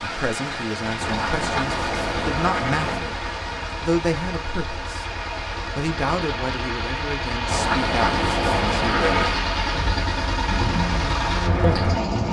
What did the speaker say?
At present he was answering questions that did not matter, though they had a purpose, but he doubted whether he would ever again speak out as he read.